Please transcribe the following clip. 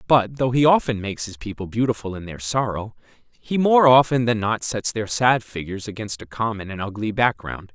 But though he often makes his people beautiful in their sorrow, he more often than not sets their sad figures against a common and ugly background.